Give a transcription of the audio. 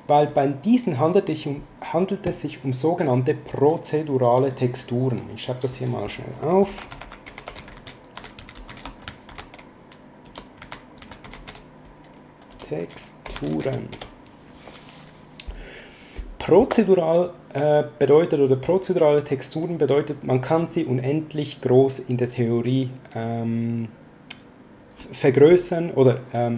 weil bei diesen handelt es sich um sogenannte prozedurale Texturen. Ich schreibe das hier mal schnell auf. Texturen. Prozedural prozedurale Texturen bedeutet, man kann sie unendlich groß in der Theorie vergrößern oder